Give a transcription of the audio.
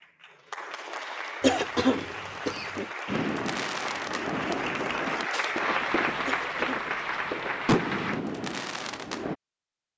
(no speech)